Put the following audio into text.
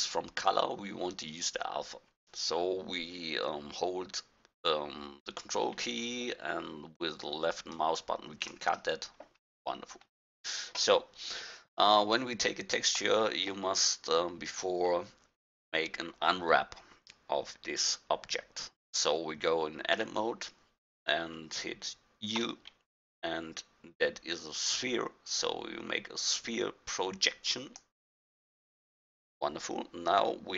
from color, we want to use the alpha. So we hold the control key, and with the left mouse button we can cut that. Wonderful. So when we take a texture, you must before make an unwrap of this object. So we go in edit mode and hit U, and that is a sphere. So you make a sphere projection. Wonderful. Now we